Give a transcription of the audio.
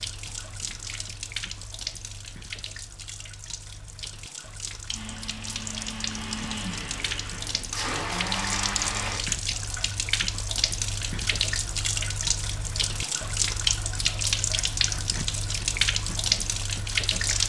(no speech)